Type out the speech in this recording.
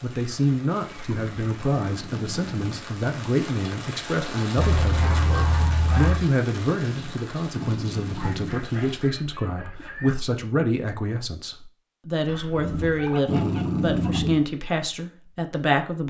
but they seem not to have been apprised of the sentiments of that great man expressed in another part of this work, nor to have adverted to the consequences of the principle to which they subscribe with such ready acquiescence. That is worth very little, but for scanty pasture at the back of the